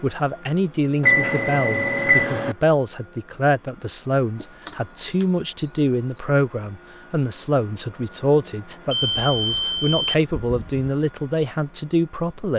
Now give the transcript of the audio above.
would have any dealings with the Bells, because the Bells had declared that the Sloanes had too much to do in the programme, and the Sloanes had retorted that the Bells were not capable of doing the little they had to do properly.